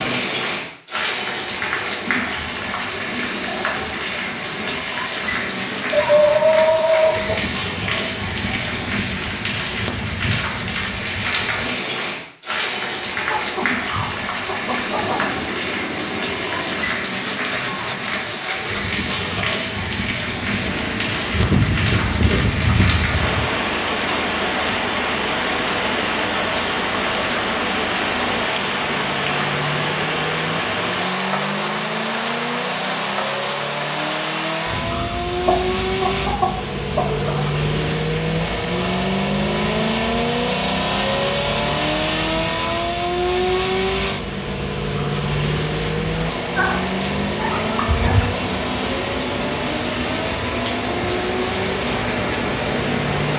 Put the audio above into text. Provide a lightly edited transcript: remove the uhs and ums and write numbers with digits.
(no speech)